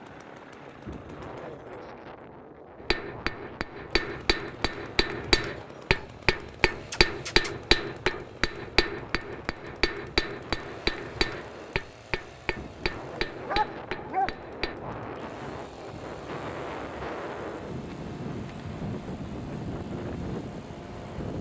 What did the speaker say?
(no speech)